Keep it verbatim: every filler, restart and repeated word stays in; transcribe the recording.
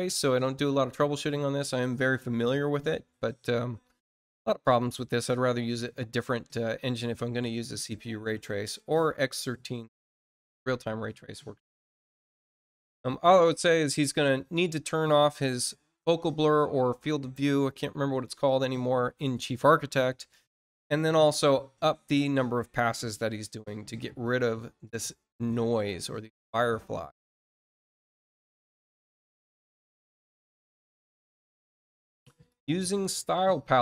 so I don't do a lot of troubleshooting on this. I am very familiar with it, but um, a lot of problems with this. I'd rather use a different uh, engine if I'm going to use a C P U ray trace, or X thirteen real-time ray trace works. Um, all I would say is he's going to need to turn off his focal blur or field of view, I can't remember what it's called anymore, in Chief Architect, and then also up the number of passes that he's doing to get rid of this noise or the firefly. Using style palette.